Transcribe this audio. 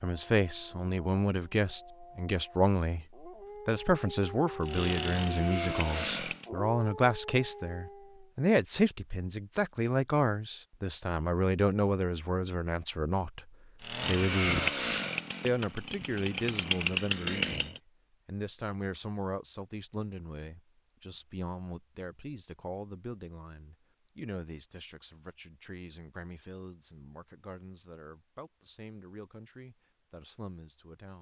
From his face, only one would have guessed, and guessed wrongly, that his preferences were for billiard rooms and music halls. They're all in a glass case there, and they had safety pins exactly like ours. This time, I really don't know whether his words were an answer or not. They were these. On a particularly dismal November evening, and this time we are somewhere out southeast London way, just beyond what they are pleased to call the building line. You know these districts of wretched trees and grimy fields and market gardens that are about the same to real country that a slum is to a town.